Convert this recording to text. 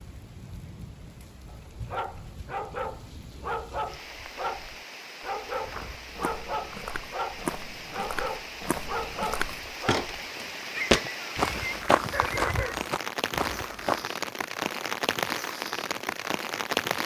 (no speech)